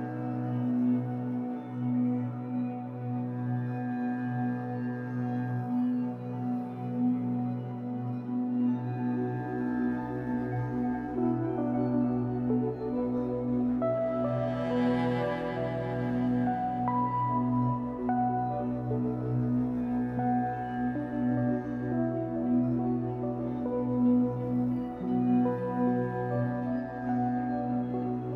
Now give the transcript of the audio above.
(no speech)